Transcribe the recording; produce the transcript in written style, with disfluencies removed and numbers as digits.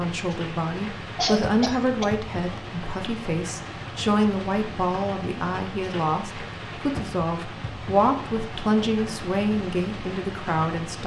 round-shouldered body, with uncovered white head and puffy face, showing the white ball of the eye he had lost, Kutuzov walked with plunging, swaying gait into the crowd and stopped.